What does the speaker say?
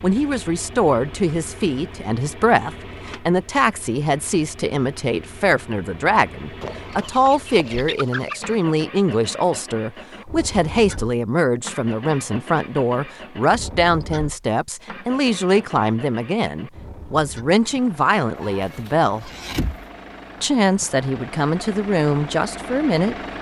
When he was restored to his feet and his breath, and the taxi had ceased to imitate Fafnir the dragon, a tall figure in an extremely English ulster, which had hastily emerged from the Remsen front door, rushed down 10 steps and leisurely climbed them again, was wrenching violently at the bell. Chance that he would come into the room just for a minute